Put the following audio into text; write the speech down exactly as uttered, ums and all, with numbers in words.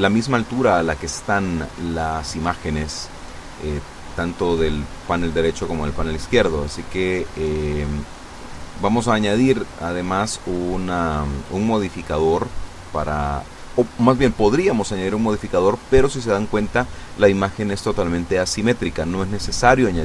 la misma altura a la que están las imágenes, eh, tanto del panel derecho como del panel izquierdo. Así que eh, vamos a añadir además una, un modificador para, o más bien podríamos añadir un modificador, pero si se dan cuenta la imagen es totalmente asimétrica, no es necesario añadir